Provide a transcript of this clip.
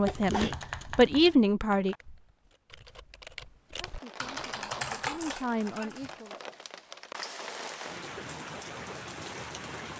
with him, but evening party time unequal.